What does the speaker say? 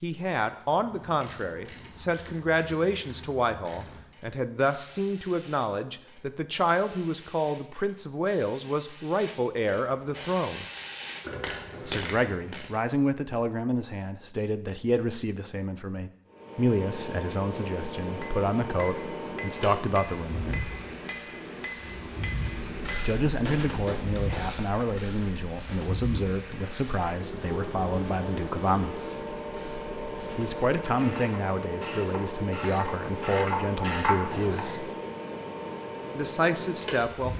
He had, on the contrary, sent congratulations to Whitehall, and had thus seemed to acknowledge that the child who was called Prince of Wales was rightful heir of the throne. Sir Gregory, rising with the telegram in his hand, stated that he had received the same information. Emilius, at his own suggestion, put on the coat and stalked about the room with it. Judges entered the court nearly half an hour later than usual, and it was observed with surprise that they were followed by the Duke of Omnium. It is quite a common thing nowadays for ladies to make the offer and for gentlemen to refuse. The decisive step, while